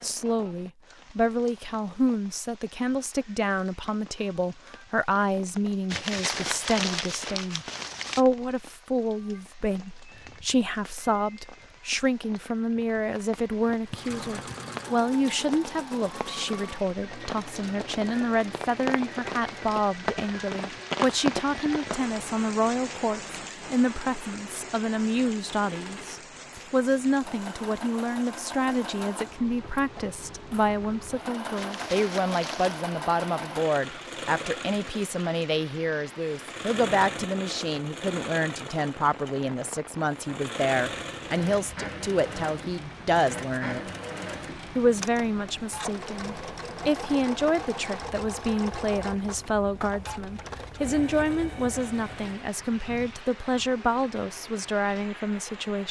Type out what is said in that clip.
Slowly, Beverly Calhoun set the candlestick down upon the table, her eyes meeting his with steady disdain. "Oh, what a fool you've been," she half-sobbed, shrinking from the mirror as if it were an accuser. "Well, you shouldn't have looked," she retorted, tossing her chin, and the red feather in her hat bobbed angrily. What she taught him of tennis on the royal courts, in the presence of an amused audience, was as nothing to what he learned of strategy as it can be practiced by a whimsical girl. "They run like bugs on the bottom of a board. After any piece of money they hear is loose, he'll go back to the machine who couldn't learn to tend properly in the 6 months he was there, and he'll stick to it till he does learn it." He was very much mistaken. If he enjoyed the trick that was being played on his fellow guardsmen, his enjoyment was as nothing as compared to the pleasure Baldos was deriving from the situation.